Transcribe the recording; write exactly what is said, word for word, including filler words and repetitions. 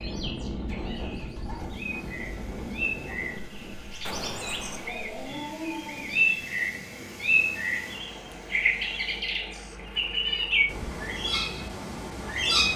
(no speech)